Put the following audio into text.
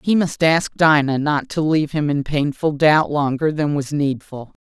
He must ask Dinah not to leave him in painful doubt longer than was needful.